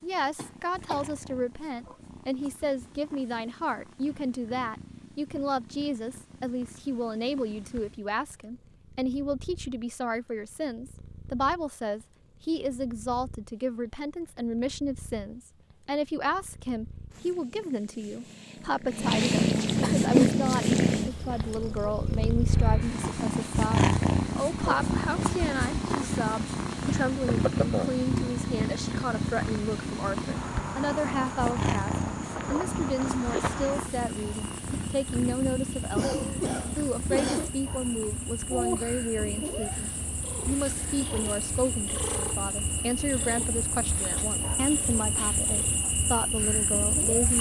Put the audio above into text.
Yes, God tells us to repent, and he says, give me thine heart. You can do that. You can love Jesus, at least he will enable you to if you ask him, and he will teach you to be sorry for your sins. The Bible says he is exalted to give repentance and remission of sins, and if you ask him, he will give them to you. Papa tied it up because I was naughty, replied the little girl, vainly striving to suppress a sob. Oh, Pop, how can I? She sobbed, trembling and clinging to his hand as she caught a threatening look from Arthur. Another half hour passed, and Mr. Dinsmore still sat reading, taking no notice of Elsie, who, afraid to speak or move, was growing very weary and sleepy. You must speak when you are spoken to, said Father. Answer your grandfather's question at once. Handsome my Papa is, thought the little girl, gazing